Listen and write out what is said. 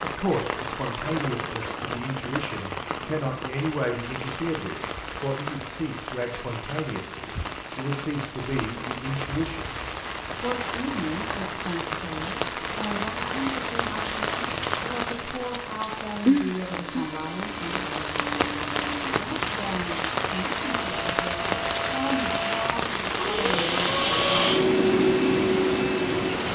Of course, the spontaneousness of the intuition cannot in any way be interfered with, for if it ceased to act spontaneously, it would cease to be the intuition. What in me is spontaneous, och vad händer i allmänhet? Jag förstår att det blir kan vara just den känslan som